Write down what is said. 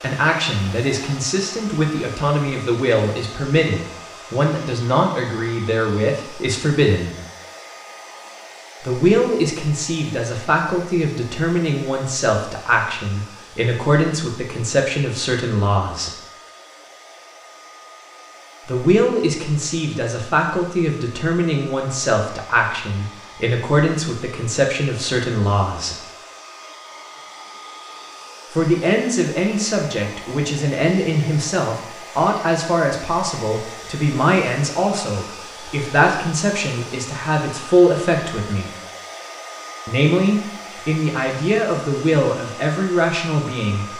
An action that is consistent with the autonomy of the will is permitted. One that does not agree therewith is forbidden. The will is conceived as a faculty of determining oneself to action in accordance with the conception of certain laws. The will is conceived as a faculty of determining oneself to action in accordance with the conception of certain laws. For the ends of any subject which is an end in himself ought as far as possible to be my ends also, if that conception is to have its full effect with me. Namely, in the idea of the will of every rational being